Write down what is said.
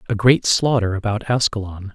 A great slaughter about Ascalon.